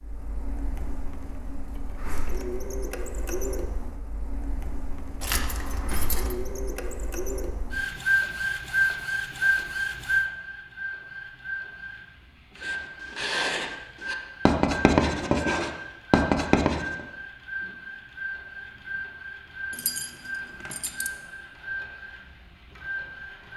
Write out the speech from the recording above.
(no speech)